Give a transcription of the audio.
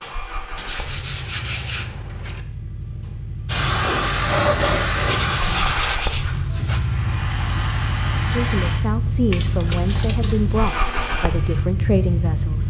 The South Seas from whence they have been brought by the different trading vessels.